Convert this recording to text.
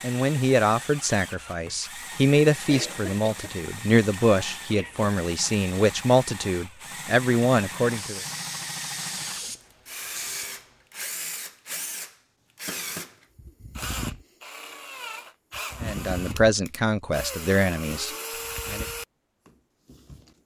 And when he had offered sacrifice, he made a feast for the multitude, near the bush he had formerly seen, which multitude, every one according to their... and on the present conquest of their enemies.